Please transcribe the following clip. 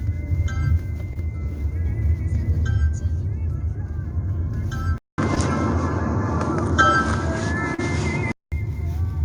(no speech)